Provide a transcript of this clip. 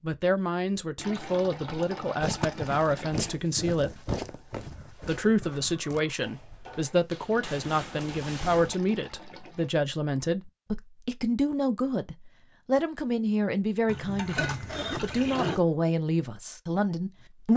but their minds were too full of the political aspect of our offense to conceal it. The truth of the situation is that the court has not been given power to meet it," the judge lamented. "But it can do no good. Let him come in here and be very kind to him, but do not go away and leave us to London.